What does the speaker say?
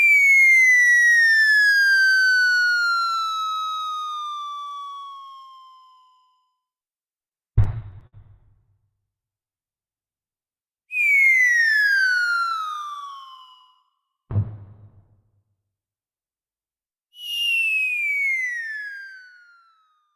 (no speech)